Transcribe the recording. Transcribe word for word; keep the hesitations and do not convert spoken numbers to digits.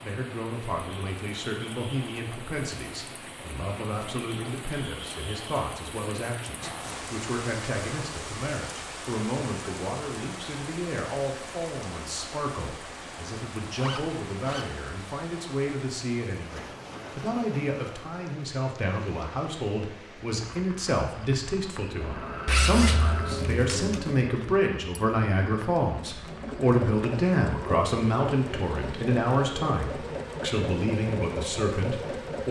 They had grown apart in lately certain bohemian propensities, a love of absolute independence in his thoughts as well as actions, which were antagonistic to marriage. For a moment the water leaps into the air, all foam and sparkle, as if it would jump over the barrier and find its way to the sea at any rate. But that idea of tying himself down to a household was in itself distasteful to him. Sometimes they are sent to make a bridge over Niagara Falls, or to build a dam across a mountain torrent in an hour's time, still believing about the serpent